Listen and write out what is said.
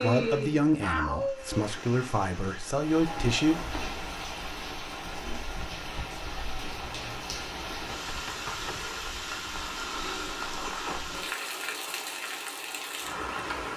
blood of the young animal, its muscular fiber, celluloid tissue,